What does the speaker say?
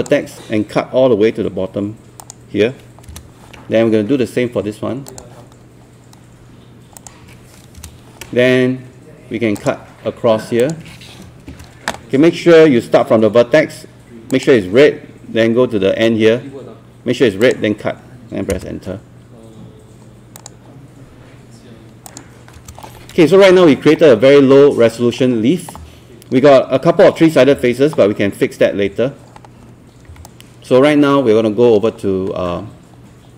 vertex and cut all the way to the bottom here. Then we're going to do the same for this one. Then we can cut across here. Okay, make sure you start from the vertex, make sure it's red, then go to the end here, make sure it's red, then cut, and press enter. Okay, so right now we created a very low resolution leaf. We got a couple of three-sided faces, but we can fix that later. So right now we're going to go over to